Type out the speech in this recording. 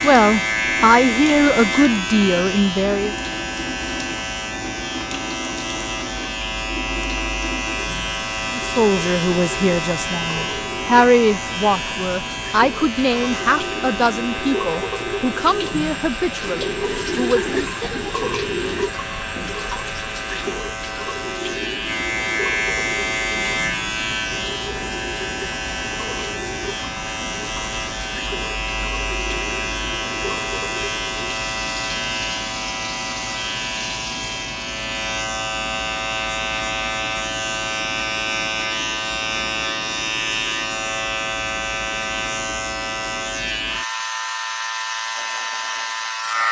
Well, I hear a good deal in various. The soldier who was here just now, Harry Warkworth. I could name half a dozen people who come here habitually, who would consider.